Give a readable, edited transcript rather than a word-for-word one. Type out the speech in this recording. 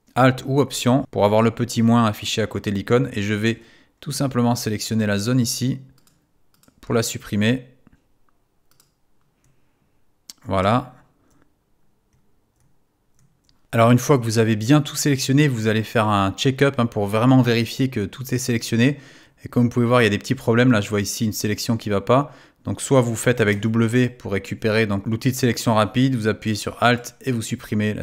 Alt ou Option pour avoir le petit moins affiché à côté de l'icône. Et je vais tout simplement sélectionner la zone ici pour la supprimer. Voilà. Alors une fois que vous avez bien tout sélectionné, vous allez faire un check-up pour vraiment vérifier que tout est sélectionné. Et comme vous pouvez voir, il y a des petits problèmes. Là, je vois ici une sélection qui ne va pas. Donc soit vous faites avec W pour récupérer l'outil de sélection rapide, vous appuyez sur Alt et vous supprimez la